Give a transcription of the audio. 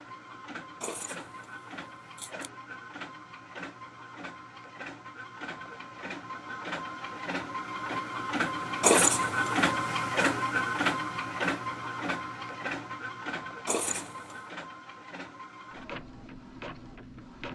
(no speech)